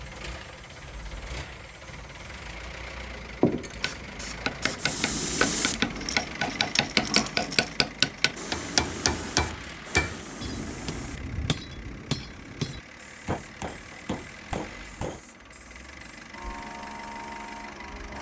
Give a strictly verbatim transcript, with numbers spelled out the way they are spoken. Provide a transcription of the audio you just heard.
(no speech)